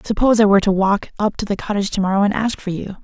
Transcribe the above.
Suppose I were to walk up to the cottage tomorrow and ask for you.